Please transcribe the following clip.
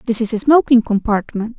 This is a smoking compartment.